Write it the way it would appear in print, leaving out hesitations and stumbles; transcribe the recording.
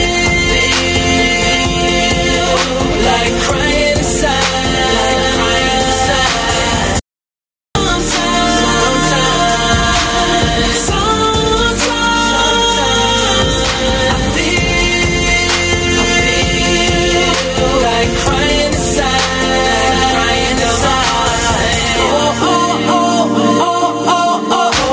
(no speech)